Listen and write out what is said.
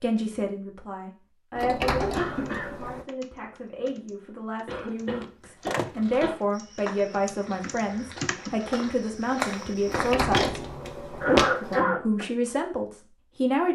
Genji said in reply. I have been constant attacks of ague for the last few weeks, and therefore, by the advice of my friends, I came to this mountain to be exorcised. Whom she resembles. He now